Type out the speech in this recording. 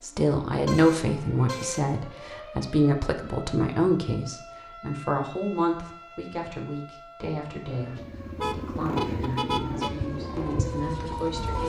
Still, I had no faith in what he said as being applicable to my own case, and for a whole month, week after week, day after day, I declined from acting as views, and after Cloister